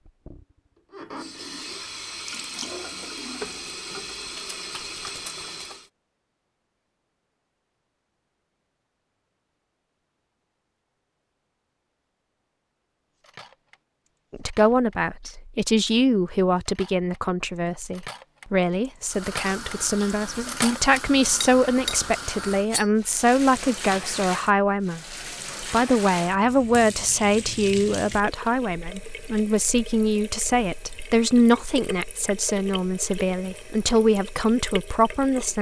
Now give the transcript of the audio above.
To go on about, it is you who are to begin the controversy. Really? Said the Count with some embarrassment. You attack me so unexpectedly, and so like a ghost or a highwayman. By the way, I have a word to say to you about highwaymen, and was seeking you to say it. There is nothing next, said Sir Norman severely, until we have come to a proper understanding.